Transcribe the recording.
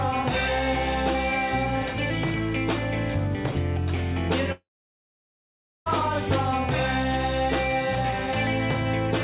(no speech)